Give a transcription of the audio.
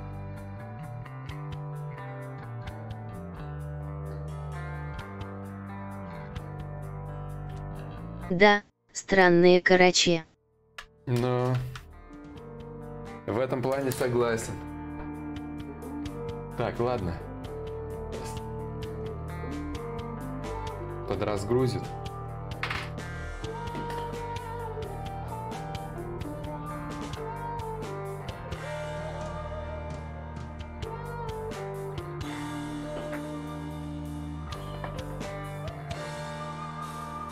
Да, странные Карачи. Но в этом плане согласен. Так, ладно. Подразгрузит.